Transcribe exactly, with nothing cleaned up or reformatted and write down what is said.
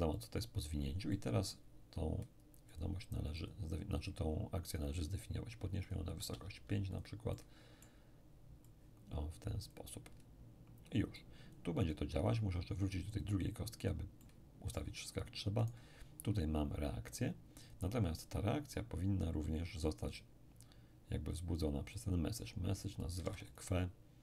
wiadomo, co to jest po zwinięciu i teraz tą wiadomość należy, znaczy tą akcję należy zdefiniować. Podnieśmy ją na wysokość pięć na przykład. O, w ten sposób. I już. Tu będzie to działać. Muszę jeszcze wrócić do tej drugiej kostki, aby ustawić wszystko jak trzeba. Tutaj mam reakcję. Natomiast ta reakcja powinna również zostać jakby wzbudzona przez ten message. Message nazywa się kwe